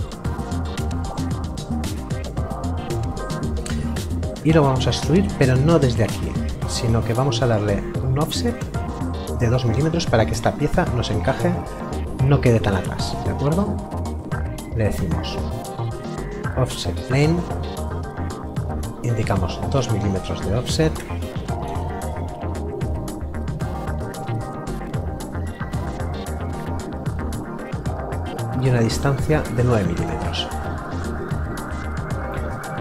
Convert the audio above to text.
Y lo vamos a extruir, pero no desde aquí, sino que vamos a darle un offset de 2 milímetros para que esta pieza nos encaje, no quede tan atrás, ¿de acuerdo? Le decimos offset plane, indicamos 2 milímetros de offset, y una distancia de 9 milímetros.